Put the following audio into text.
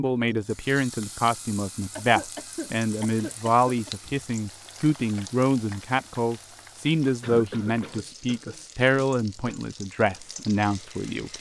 made his appearance in the costume of Macbeth, and amid volleys of hissing, hooting, groans, and catcalls, seemed as though he meant to speak a sterile and pointless address announced for the occasion.